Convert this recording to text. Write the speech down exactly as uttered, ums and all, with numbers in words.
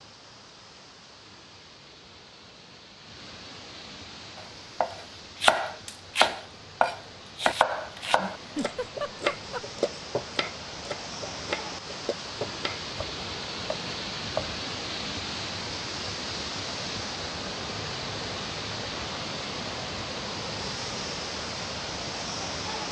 (no speech)